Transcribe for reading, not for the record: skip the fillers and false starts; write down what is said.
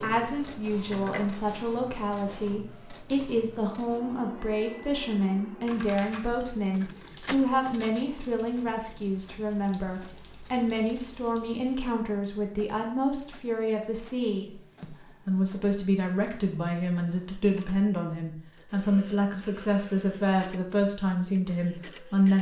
As is usual in such a locality, it is the home of brave fishermen and daring boatmen who have many thrilling rescues to remember and many stormy encounters with the utmost fury of the sea. And was supposed to be directed by him and to depend on him, and from its lack of success this affair for the first time seemed to him unnecessary.